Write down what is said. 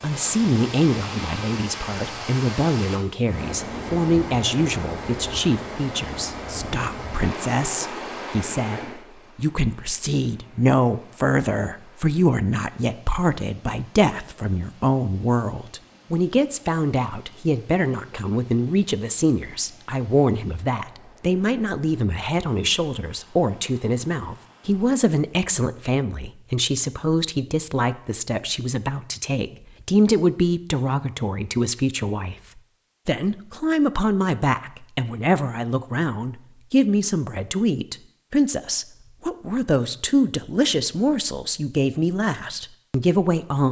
On seeming anger on my lady's part, and rebellion on Carrie's, forming as usual its chief features. "Stop, Princess," he said. "You can proceed no further, for you are not yet parted by death from your own world. When he gets found out, he had better not come within reach of the seniors. I warn him of that. They might not leave him a head on his shoulders or a tooth in his mouth. He was of an excellent family, and she supposed he disliked the step she was about to take, deemed it would be derogatory to his future wife. Then climb upon my back, and whenever I look round, give me some bread to eat. Princess, what were those 2 delicious morsels you gave me last?" "Give away all